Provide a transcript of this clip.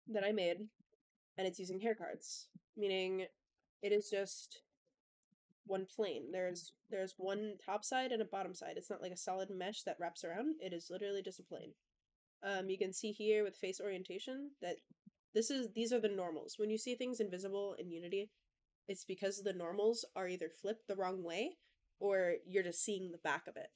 that I made, and it's using hair cards, meaning it is just one plane. There's one top side and a bottom side. It's not like a solid mesh that wraps around. It is literally just a plane. You can see here with face orientation that these are the normals. When you see things invisible in Unity, it's because the normals are either flipped the wrong way or you're just seeing the back of it.